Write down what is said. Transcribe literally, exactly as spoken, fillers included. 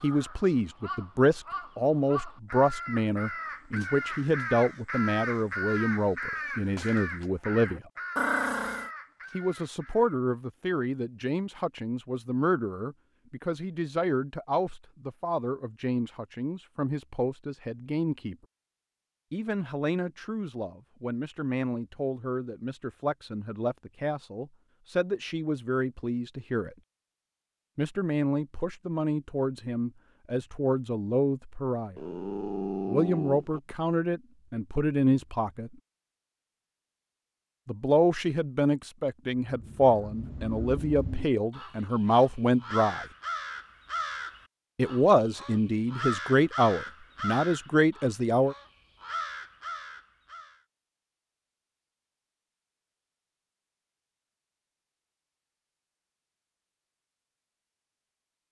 He was pleased with the brisk, almost brusque manner in which he had dealt with the matter of William Roper in his interview with Olivia. He was a supporter of the theory that James Hutchings was the murderer because he desired to oust the father of James Hutchings from his post as head gamekeeper. Even Helena Truslove, when Mister Manley told her that Mister Flexen had left the castle, said that she was very pleased to hear it. Mister Manley pushed the money towards him as towards a loathed pariah. William Roper counted it and put it in his pocket. The blow she had been expecting had fallen, and Olivia paled and her mouth went dry. It was, indeed, his great hour, not as great as the hour...